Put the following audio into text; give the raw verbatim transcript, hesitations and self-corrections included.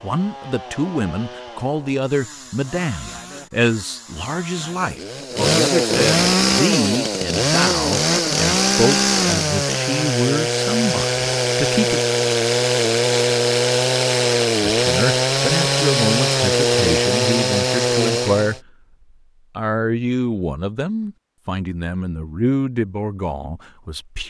One of the two women called the other Madame, as large as life, while the other said thee and thou, and spoke as if she were somebody to keep it. But after a moment's hesitation, he ventured to inquire, "Are you one of them?" Finding them in the Rue de Bourgogne was pure